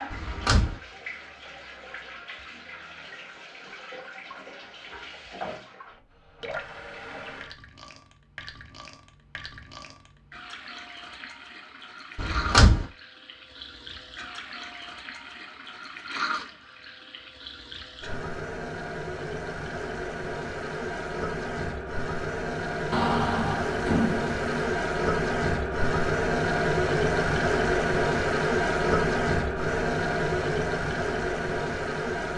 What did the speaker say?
(no speech)